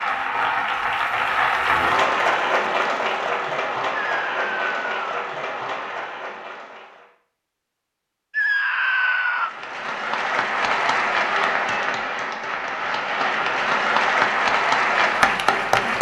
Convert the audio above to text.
(no speech)